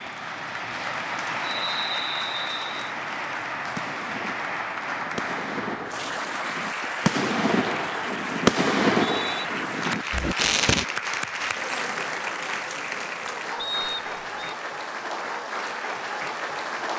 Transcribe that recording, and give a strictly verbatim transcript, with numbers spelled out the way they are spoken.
(no speech)